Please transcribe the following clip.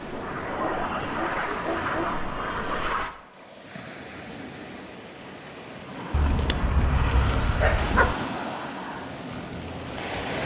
(no speech)